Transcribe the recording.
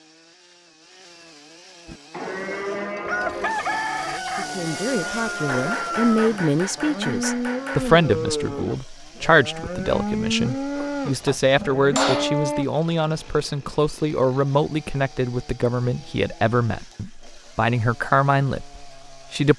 Became very popular and made many speeches. The friend of Mr. Gould, charged with the delicate mission, used to say afterwards that she was the only honest person closely or remotely connected with the government he had ever met. Biting her carmine lip, she